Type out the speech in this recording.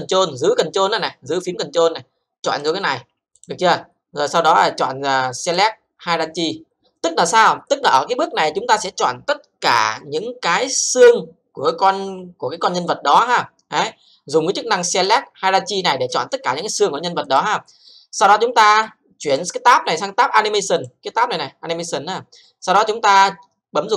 Control, giữ Control này, giữ phím Control này, chọn vô cái này, được chưa? Rồi sau đó là chọn Select Hierarchy. Tức là sao? Tức là ở cái bước này chúng ta sẽ chọn tất cả những cái xương của cái con nhân vật đó ha. Đấy, dùng cái chức năng Select Hierarchy này để chọn tất cả những cái xương của nhân vật đó ha. Sau đó chúng ta chuyển cái tab này sang tab Animation, cái tab này Animation ha. Sau đó chúng ta bấm